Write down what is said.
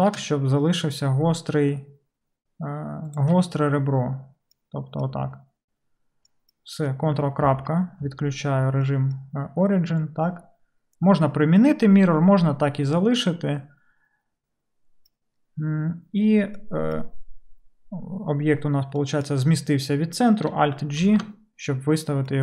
так, щоб залишився гостре ребро. Тобто отак. Все, Ctrl-крапка, відключаю режим Origin, так. Можна примінити Mirror, можна так і залишити. І об'єкт у нас, виходить, змістився від центру, Alt-G, щоб виставити його